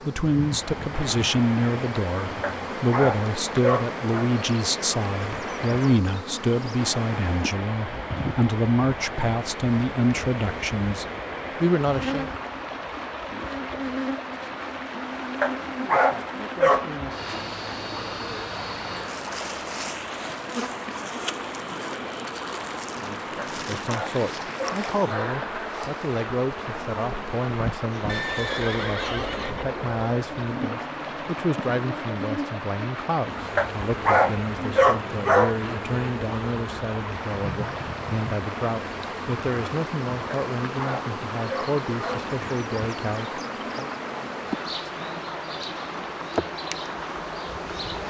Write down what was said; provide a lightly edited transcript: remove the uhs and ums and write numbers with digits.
The twins took a position near the door. The widow stood at Luigi's side, Rowena stood beside Angelo, and the march passed in the introductions. We were not ashamed. Of some sort. I called earlier. Got the leg ropes and set off, pulling my sunbonnet closer over my face to protect my eyes from the dust, which was driving from the west in blinding clouds. I looked at them as they stood there, weary, returning down the other side of the hill as if tamed by the drought. Yet there is nothing more heart-rending than to have poor beasts, especially dairy cows,